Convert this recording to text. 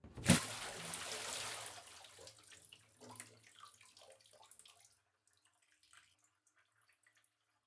(no speech)